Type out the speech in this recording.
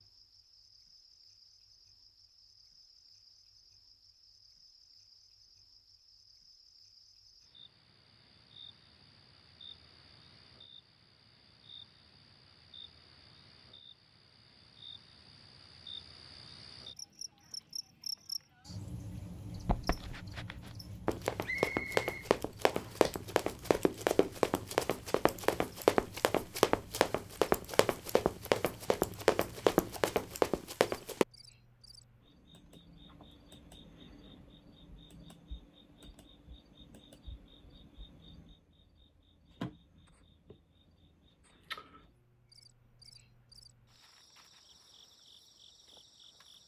(no speech)